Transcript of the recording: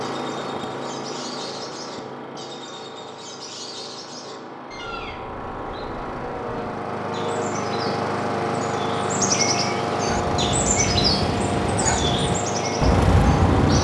(no speech)